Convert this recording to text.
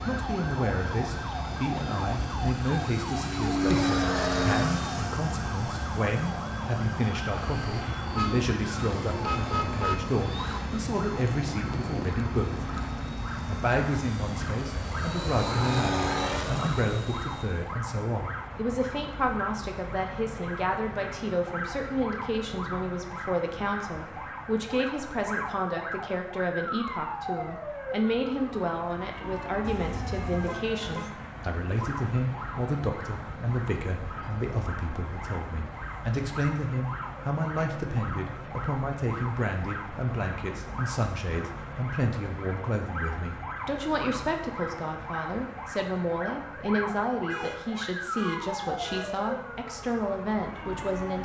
Not being aware of this, B and I made no haste to secure spaces, and, in consequence, when, having finished our coffee, we leisurely strolled up and opened the carriage door, we saw that every seat was already booked. A bag was in one space, and a rug in another, an umbrella booked a third, and so on. It was a faint prognostic of that hissing gathered by Tito from certain indications when he was before the council, which gave his present conduct the character of an epoch to him, and made him dwell on it with argumentative vindication. I related to him all the doctor and the vicar and the other people had told me, and explained to him how my life depended upon my taking brandy and blankets and sunshades and plenty of warm clothing with me. "Don't you want your spectacles, godfather?" said Romola, in anxiety that he should see just what she saw, external event which was an